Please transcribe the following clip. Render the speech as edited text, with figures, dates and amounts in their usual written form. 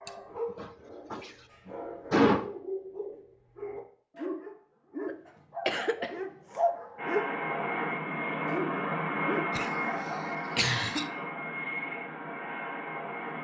(no speech)